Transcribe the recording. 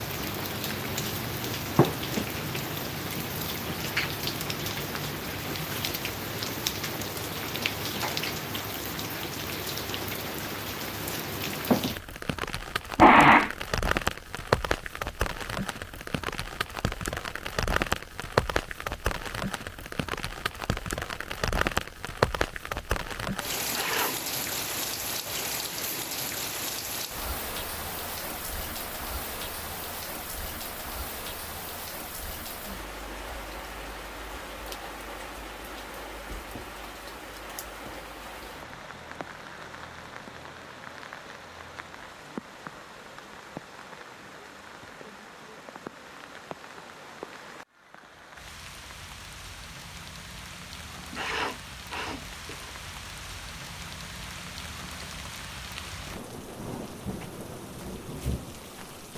(no speech)